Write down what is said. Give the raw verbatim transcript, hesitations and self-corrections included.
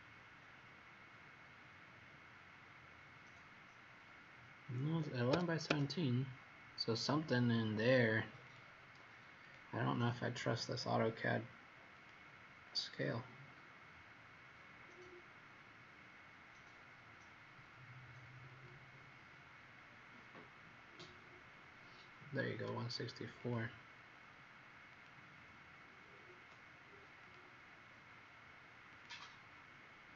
No, it's eleven by seventeen, so something in there. I don't know if I trust this AutoCAD scale. There you go, one sixty-four.